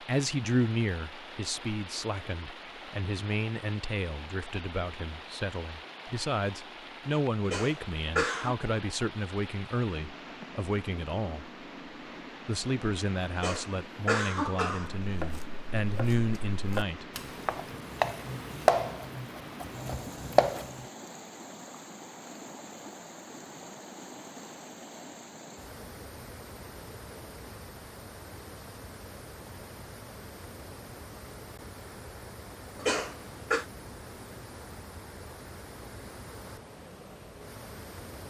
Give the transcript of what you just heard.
As he drew near, his speed slackened, and his mane and tail drifted about him, settling. Besides, no one would wake me, and how could I be certain of waking early, of waking at all? The sleepers in that house let morning glide into noon, and noon into night.